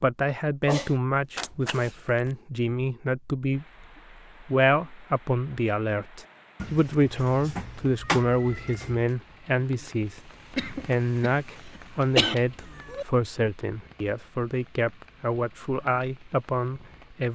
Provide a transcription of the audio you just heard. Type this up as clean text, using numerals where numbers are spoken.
but I had been too much with my friend Jimmy not to be well upon the alert. He would return to the schooner with his men and VCs and knock on the head for certain. Yes, for they kept a watchful eye upon